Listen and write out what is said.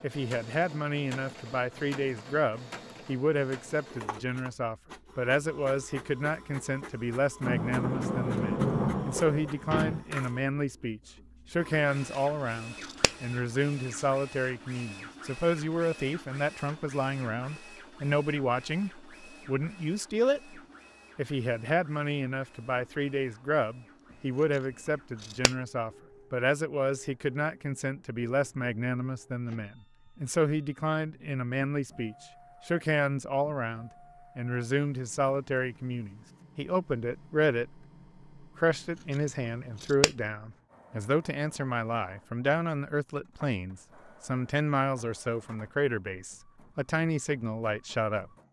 If he had had money enough to buy 3 days' grub, he would have accepted the generous offer. But as it was, he could not consent to be less magnanimous than the men, and so he declined in a manly speech, shook hands all around, and resumed his solitary communion. Suppose you were a thief and that trunk was lying around, and nobody watching, wouldn't you steal it? If he had had money enough to buy 3 days' grub, he would have accepted the generous offer. But as it was, he could not consent to be less magnanimous than the men, and so he declined in a manly speech, shook hands all around, and resumed his solitary communings. He opened it, read it, crushed it in his hand, and threw it down. As though to answer my lie, from down on the earthlit plains, some 10 miles or so from the crater base, a tiny signal light shot up.